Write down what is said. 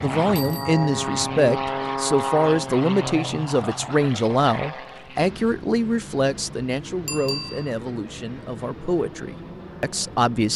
The volume, in this respect, so far as the limitations of its range allow, accurately reflects the natural growth and evolution of our poetry. Obviously,